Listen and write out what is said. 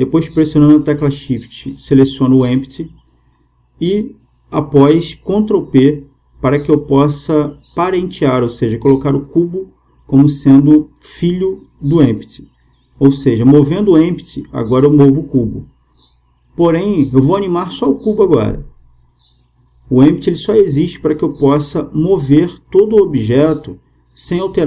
Depois, pressionando a tecla Shift, seleciono o Empty e após Ctrl P para que eu possa parentear, ou seja, colocar o cubo como sendo filho do Empty. Ou seja, movendo o Empty, agora eu movo o cubo. Porém, eu vou animar só o cubo agora. O Empty ele só existe para que eu possa mover todo o objeto sem alterar